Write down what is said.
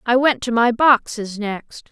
I went to my boxes next.